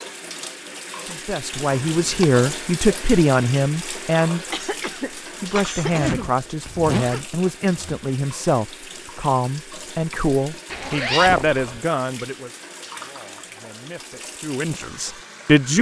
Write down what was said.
confessed why he was here. You took pity on him, and he brushed a hand across his forehead and was instantly himself, calm and cool. He grabbed at his gun, but it was raw and missed it 2 inches. Did you